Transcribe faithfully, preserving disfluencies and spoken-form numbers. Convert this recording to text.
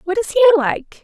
What is he like?